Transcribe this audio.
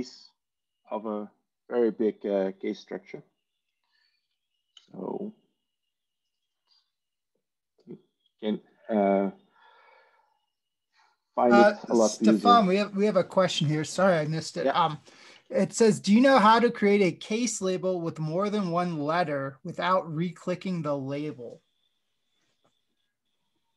of a very big case structure. So you can find it a lot easier. Stefan, we have a question here. Sorry, I missed it. Yeah. It says, do you know how to create a case label with more than one letter without re-clicking the label?